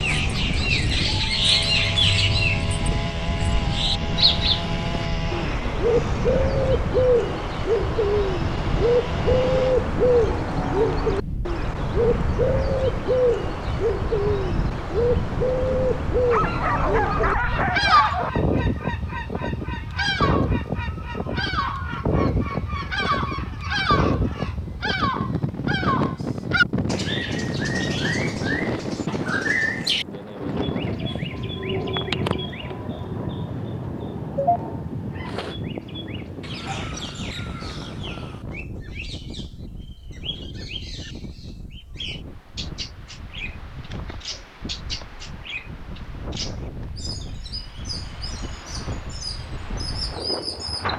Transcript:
(no speech)